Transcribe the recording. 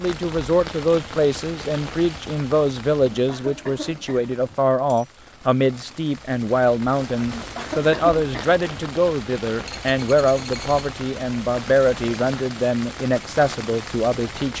to resort to those places and preach in those villages which were situated afar off, amid steep and wild mountains, so that others dreaded to go thither, and whereof the poverty and barbarity rendered them inaccessible to other teachers.